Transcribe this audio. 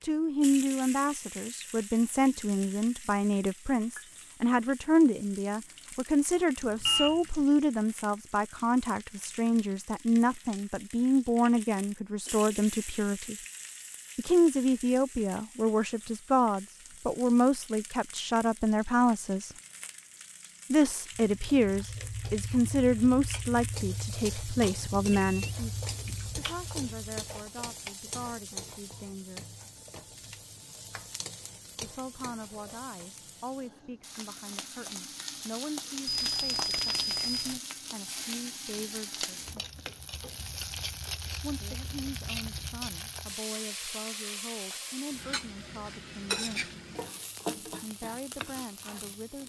2 Hindu ambassadors who had been sent to England by a native prince and had returned to India were considered to have so polluted themselves by contact with strangers that nothing but being born again could restore them to purity. The kings of Ethiopia were worshipped as gods, but were mostly kept shut up in their palaces. This, it appears, is considered most likely to take place while the man is asleep. Precautions are therefore adopted to guard against these dangers. The Sultan of Wadai always speaks from behind a curtain. No one sees his face except his intimates and a few favored persons. Once the king's own son, a boy of 12 years old, inadvertently saw the king drink, and buried the branch on the withered